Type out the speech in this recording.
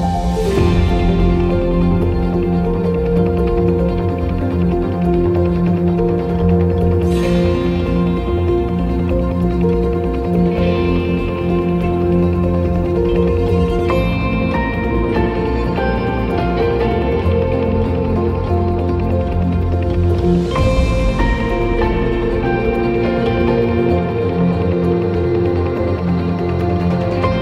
(no speech)